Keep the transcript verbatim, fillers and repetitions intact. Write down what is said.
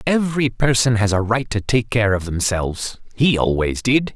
Every person has a right to take care of themselves. He always did.